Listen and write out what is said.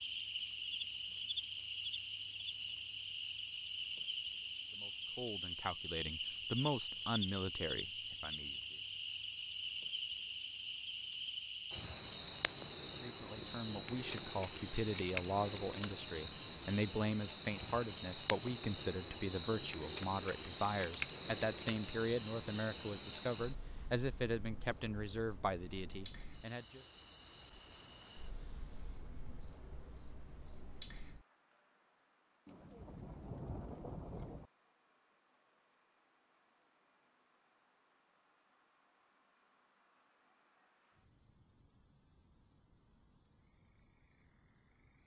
The most cold and calculating, the most unmilitary, if I may use it. Frequently term what we should call cupidity a laudable industry, and they blame as faint-heartedness what we consider to be the virtue of moderate desires. At that same period, North America was discovered, as if it had been kept in reserve by the deity, and had just...